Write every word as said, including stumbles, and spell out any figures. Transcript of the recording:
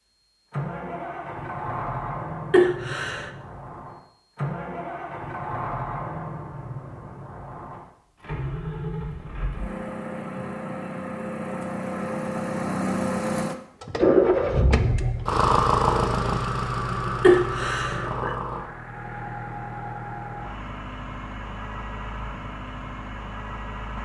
(no speech)